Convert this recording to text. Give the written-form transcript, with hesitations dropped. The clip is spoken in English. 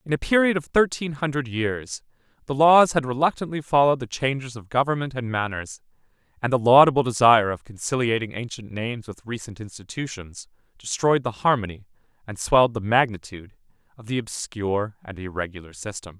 In a period of 1300 years, the laws had reluctantly followed the changes of government and manners, and the laudable desire of conciliating ancient names with recent institutions destroyed the harmony and swelled the magnitude of the obscure and irregular system.